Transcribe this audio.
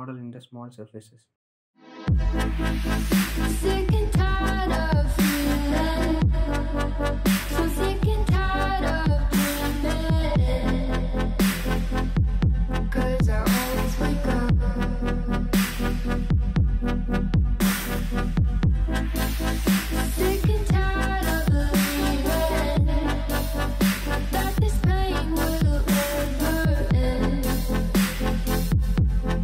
model in the small surfaces. Sick and tired of feeling, so sick and tired of dreaming, 'cause I always wake up. Sick and tired of believing that this pain will